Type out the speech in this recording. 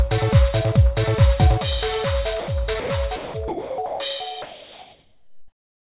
(no speech)